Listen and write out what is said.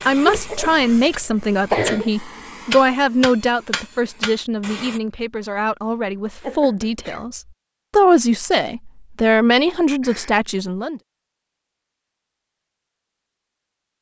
I must try and make something of it, said he, though I have no doubt that the first edition of the evening papers are out already with full details. Though, as you say, there are many hundreds of statues in London.